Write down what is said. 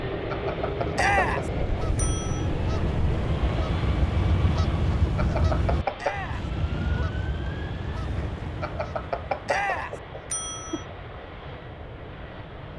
(no speech)